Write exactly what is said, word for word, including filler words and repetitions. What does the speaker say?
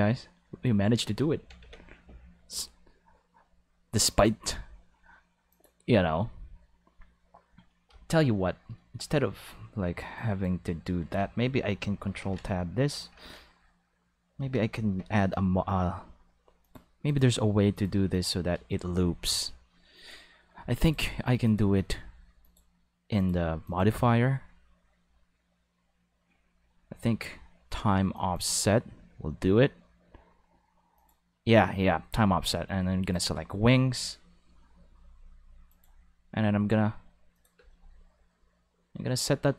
Guys, we managed to do it. S despite, you know, tell you what, instead of like having to do that, maybe I can control tab this. Maybe I can add a mo uh, maybe there's a way to do this so that it loops. I think I can do it in the modifier. I think time offset will do it. Yeah, yeah, time offset, and then I'm gonna select wings, and then I'm gonna I'm gonna set that